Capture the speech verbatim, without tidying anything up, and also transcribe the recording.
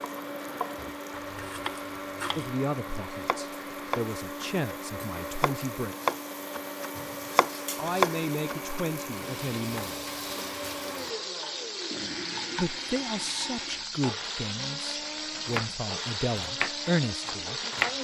In the other pocket, there was a chance of my twenty bricks. I may make a twenty at any moment. But they are such good things, went on Adela earnestly.